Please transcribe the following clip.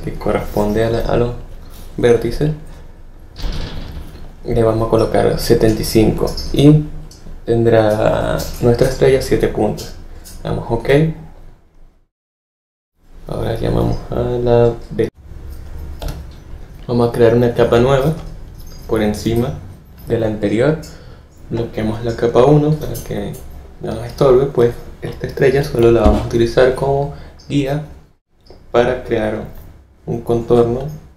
que corresponde a los vértices, le vamos a colocar 75 y tendrá nuestra estrella 7 puntos. Damos OK. Ahora llamamos a la B. Vamos a crear una capa nueva por encima de la anterior. Bloqueamos la capa 1 para que no nos estorbe, pues esta estrella solo la vamos a utilizar como guía para crear un contorno